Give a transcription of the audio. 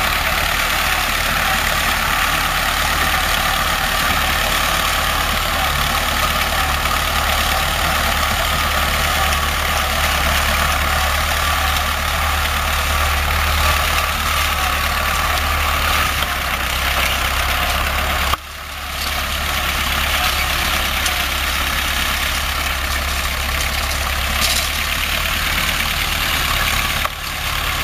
(no speech)